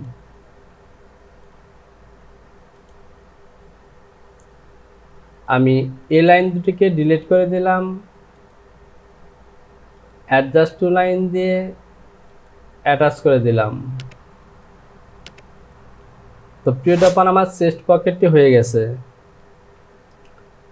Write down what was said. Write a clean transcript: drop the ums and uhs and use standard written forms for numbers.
আমি এই লাইন দুটিকে ডিলিট করে দিলাম, অ্যাডজাস্ট টু লাইন দিয়ে অ্যাটাচ করে দিলাম। তো প্রিয় দর্শক, আমার চেস্ট পকেটটি হয়ে গেছে।